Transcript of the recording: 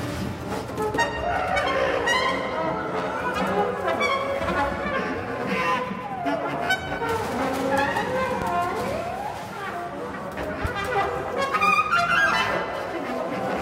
(no speech)